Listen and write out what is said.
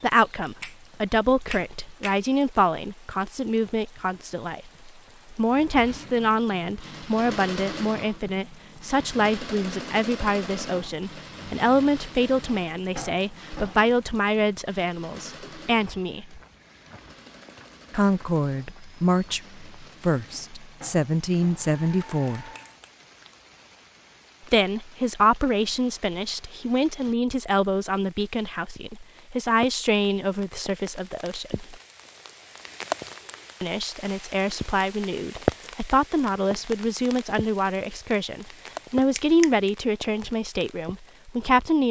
The outcome: a double current, rising and falling, constant movement, constant life. More intense than on land, more abundant, more infinite, such life blooms in every part of this ocean, an element fatal to man, they say, but vital to myriads of animals, and to me. Concord, March 1st, 1774. Then, his operations finished, he went and leaned his elbows on the beacon housing, his eyes straying over the surface of the ocean. Finished, and its air supply renewed, I thought the Nautilus would resume its underwater excursion, and I was getting ready to return to my stateroom, when Captain Nemo